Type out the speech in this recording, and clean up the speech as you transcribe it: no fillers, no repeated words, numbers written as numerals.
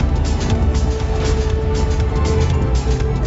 (no speech)